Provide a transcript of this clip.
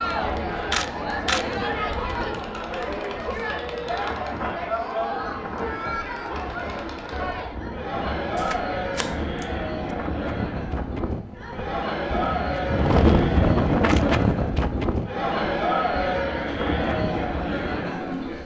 (no speech)